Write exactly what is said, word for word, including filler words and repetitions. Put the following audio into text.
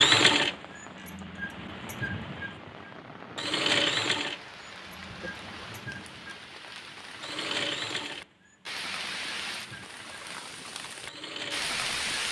(no speech)